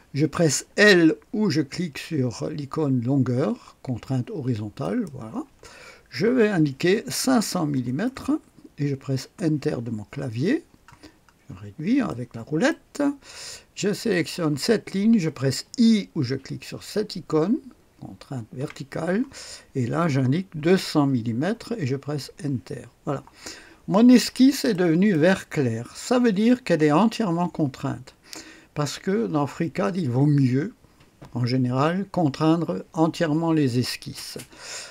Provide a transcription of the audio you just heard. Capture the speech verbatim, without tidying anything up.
Je presse L ou je clique sur l'icône longueur, contrainte horizontale, voilà. Je vais indiquer cinq cents millimètres et je presse Enter de mon clavier. Je réduis avec la roulette. Je sélectionne cette ligne, je presse I ou je clique sur cette icône, contrainte verticale, et là j'indique deux cents millimètres et je presse Enter. Voilà. Mon esquisse est devenue vert clair. Ça veut dire qu'elle est entièrement contrainte. Parce que dans FreeCAD, il vaut mieux, en général, contraindre entièrement les esquisses.